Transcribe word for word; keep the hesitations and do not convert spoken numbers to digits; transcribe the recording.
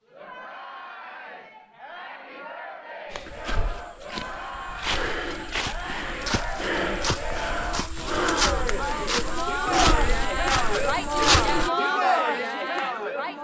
Right,